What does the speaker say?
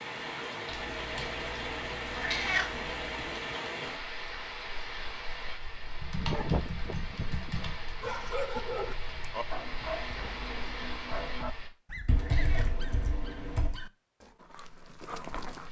(no speech)